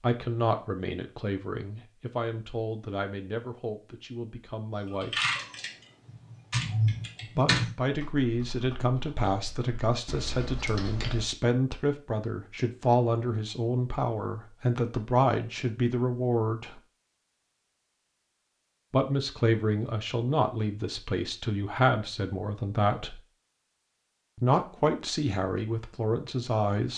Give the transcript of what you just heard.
I cannot remain at Clavering if I am told that I may never hope that you will become my wife." But by degrees it had come to pass that Augustus had determined that his spendthrift brother should fall under his own power, and that the bride should be the reward. "But, Miss Clavering, I shall not leave this place till you have said more than that." Not quite see Harry with Florence's eyes.